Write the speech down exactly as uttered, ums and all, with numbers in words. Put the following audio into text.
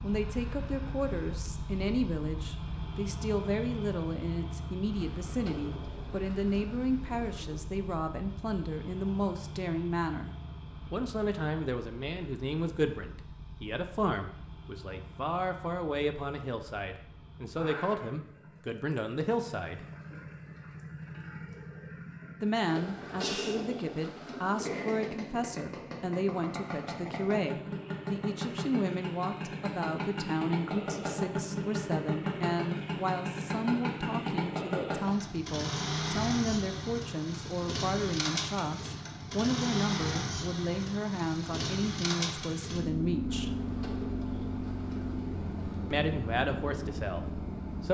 When they take up their quarters in any village, they steal very little in its immediate vicinity, but in the neighboring parishes they rob and plunder in the most daring manner. Once on a time there was a man whose name was Gudbrand. He had a farm, which lay far, far away upon a hillside, and so they called him Gudbrand on the Hillside. The man, at the foot of the gibbet, asked for a confessor, and they went to fetch the curé. The Egyptian women walked about the town in groups of six or seven, and, while some were talking to the townspeople, telling them their fortunes, or bartering in shops, one of their number would lay her hands on anything which was within reach. Madden, who had a horse to sell.